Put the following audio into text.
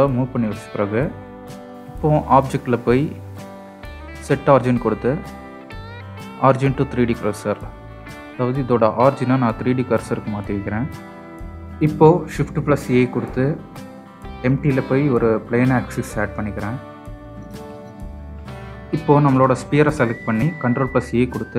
Move பண்ணி வச்ச பிறகு இப்போ ஆப்ஜெக்டில் போய் செட் ஆரிஜின் கொடுத்து ஆரிஜின் டு 3D கர்சர், அதாவது இதோட ஆரிஜினை நான் 3D கர்சருக்கு மாற்றி வைக்கிறேன். இப்போது Shift+A கொடுத்து எம்டியில் போய் ஒரு பிளேன் ஆக்சிஸ் ஆட் பண்ணிக்கிறேன். இப்போது நம்மளோட ஸ்பியரை செலக்ட் பண்ணி Ctrl+A கொடுத்து